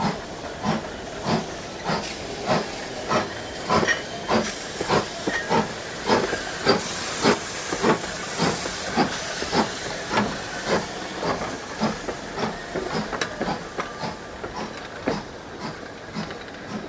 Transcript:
(no speech)